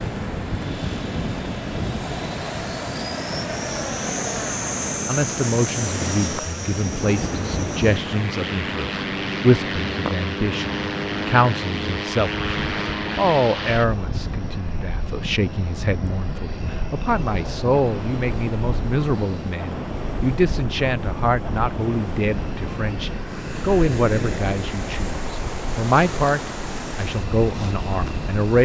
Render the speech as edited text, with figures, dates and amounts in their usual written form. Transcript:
Honest emotions of youth had given place to suggestions of interest, whispers of ambition, counsels of selfishness. "Oh, Aramis," continued Athos, shaking his head mournfully, "upon my soul, you make me the most miserable of men. You disenchant a heart not wholly dead to friendship. Go in whatever guise you choose. For my part, I shall go unarmed, and array